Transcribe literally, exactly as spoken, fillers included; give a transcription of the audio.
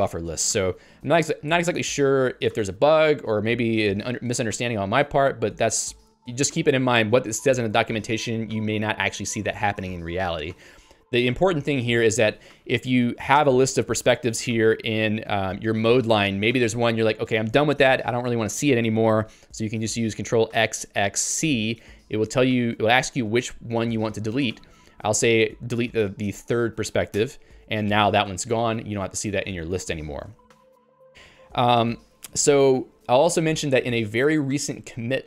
buffer list. So I'm not, ex not exactly sure if there's a bug or maybe a misunderstanding on my part, but that's, you just keep it in mind. What this says in the documentation, you may not actually see that happening in reality. The important thing here is that if you have a list of perspectives here in um, your mode line, maybe there's one you're like, okay, I'm done with that. I don't really want to see it anymore. So you can just use Control X X C. It will tell you, it will ask you which one you want to delete. I'll say delete the, the third perspective, and now that one's gone. You don't have to see that in your list anymore. Um, so I'll also mention that in a very recent commit